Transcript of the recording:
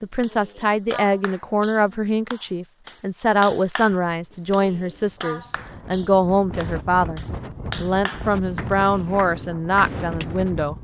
The princess tied the egg in a corner of her handkerchief, and set out with sunrise to join her sisters and go home to her father. He leant from his brown horse and knocked on the window.